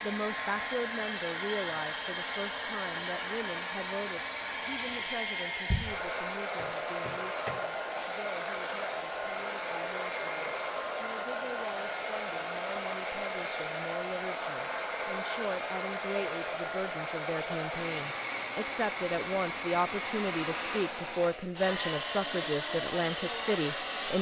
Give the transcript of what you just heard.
The most backward member realized for the first time that women had voted. Even the president perceived that the movement had gained new strength, though he was not yet politically mainstreamed. Nor did they relish spending more money publishing more literature, in short, adding greatly to the burdens of their campaign. Accepted at once the opportunity to speak before a convention of suffragists at Atlantic City in